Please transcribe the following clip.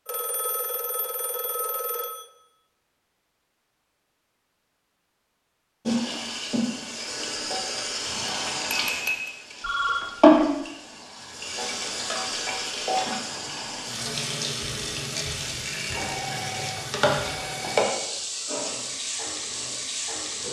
(no speech)